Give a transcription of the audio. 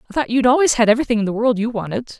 I thought you'd always had everything in the world you wanted.